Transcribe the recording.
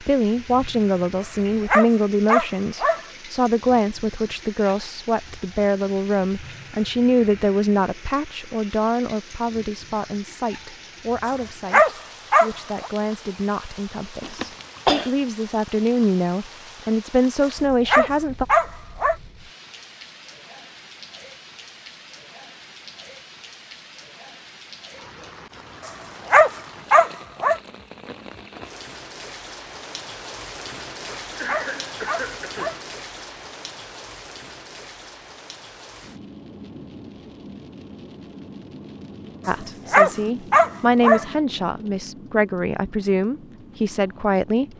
Billy, watching the little scene with mingled emotions, saw the glance with which the girl swept the bare little room, and she knew that there was not a patch or darn or poverty spot in sight or out of sight which that glance did not encompass. Kate leaves this afternoon, you know, and it's been so snowy she hasn't thought... says he. My name is Henshaw, Miss Greggory, I presume, he said quietly.